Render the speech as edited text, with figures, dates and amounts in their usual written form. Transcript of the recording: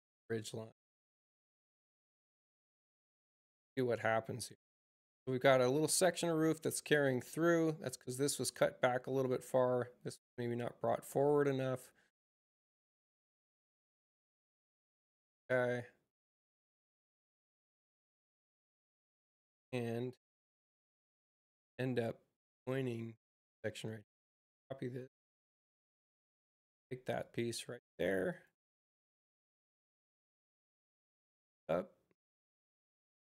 ridgeline. See what happens here. We've got a little section of roof that's carrying through. That's because this was cut back a little bit far. This was maybe not brought forward enough. Okay. And end up joining section right. Copy this. Take that piece right there. Up.